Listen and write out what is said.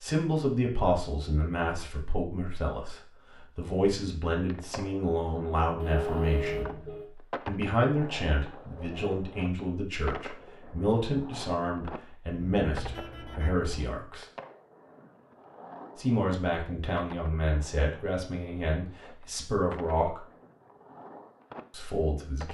Symbols of the Apostles in the Mass for Pope Marcellus. The voices blended, singing alone, loud in affirmation. And behind their chant, the vigilant angel of the Church, militant, disarmed, and menaced the heresiarchs. "Seymour's back in town," the young man said, grasping again his spur of rock, folds of his